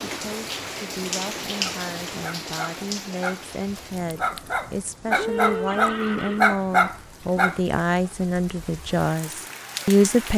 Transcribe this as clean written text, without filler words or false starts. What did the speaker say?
supposed to be rough and hard on body, legs, and head, especially wiring and long over the eyes and under the jaws. Use a